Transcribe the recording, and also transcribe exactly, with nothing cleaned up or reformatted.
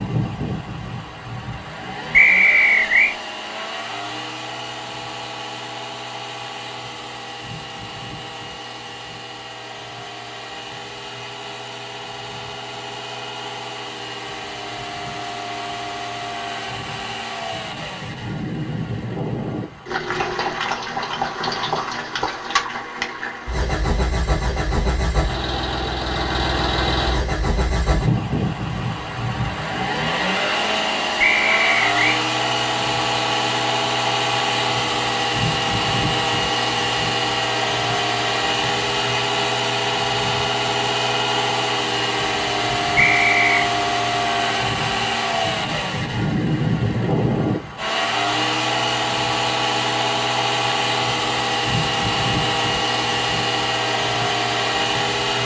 (no speech)